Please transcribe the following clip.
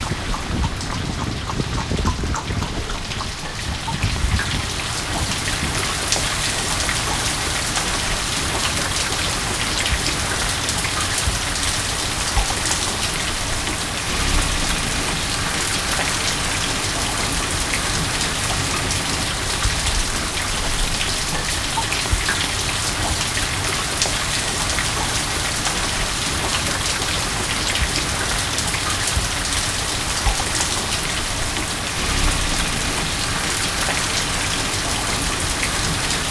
(no speech)